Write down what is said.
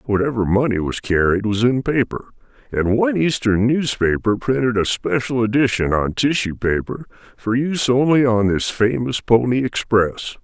Whatever money was carried was in paper, and one Eastern newspaper printed a special edition on tissue paper for use only on this famous Pony Express.